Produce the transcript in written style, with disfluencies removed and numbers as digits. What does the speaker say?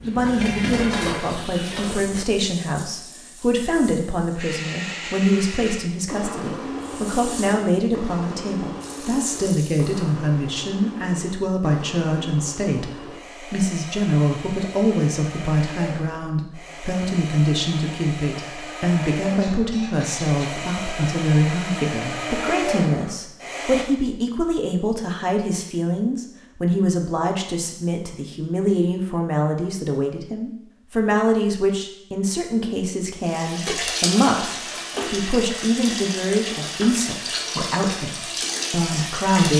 The money had been given to Lvov by the keeper of the station house, who had found it upon the prisoner when he was placed in his custody. Lvov now laid it upon the table. Thus delegated in her mission, as it were by church and state, Mrs. General, who had always occupied high ground, felt in a condition to keep it, and began by putting herself up into a very high figure. But granting this, would he be equally able to hide his feelings when he was obliged to submit to the humiliating formalities that awaited him? Formalities which, in certain cases, can and must be pushed even to the verge of insult or outrage. Crowded